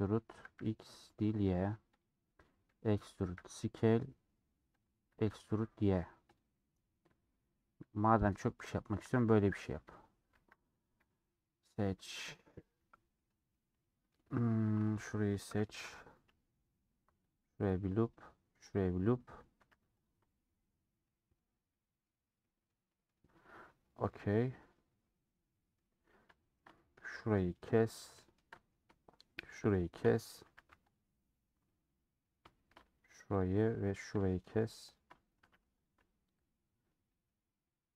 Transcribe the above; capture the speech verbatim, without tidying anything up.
extrude x değil y. Extrude scale extrude y. Madem çok bir şey yapmak istiyorum, böyle bir şey yap. Seç. Hmm, şurayı seç. Şuraya bir loop. Şuraya bir loop. Okey. Şurayı kes. Şurayı kes. Şurayı ve şurayı kes.